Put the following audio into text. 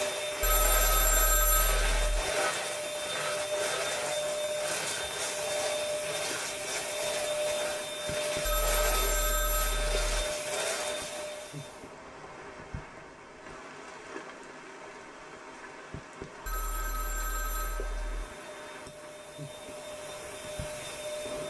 (no speech)